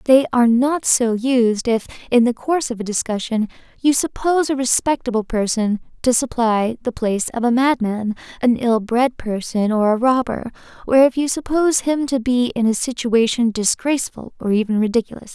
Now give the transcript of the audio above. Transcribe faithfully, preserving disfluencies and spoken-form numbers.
They are not so used if, in the course of a discussion, you suppose a respectable person to supply the place of a madman, an ill-bred person, or a robber, or if you suppose him to be in a situation disgraceful or even ridiculous.